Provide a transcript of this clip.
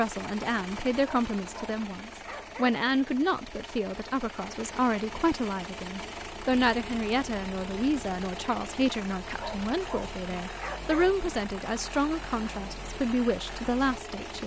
Russell and Anne paid their compliments to them once, when Anne could not but feel that Uppercross was already quite alive again. Though neither Henrietta nor Louisa nor Charles Hayter nor Captain Wentworth were there, the room presented as strong a contrast as could be wished to the last state